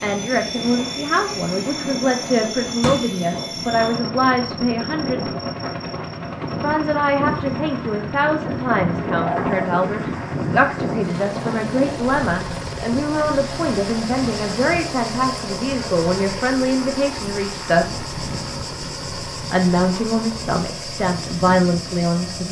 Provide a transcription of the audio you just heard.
and directed me to the house one, which was led to Pricklovenia, but I was obliged to pay 100. Franz and I have to thank you 1,000 times, Count, returned Albert. You extricated us from a great dilemma, and we were on the point of inventing a very fantastic vehicle when your friendly invitation reached us. And mounting on his stomach, stamped violently on his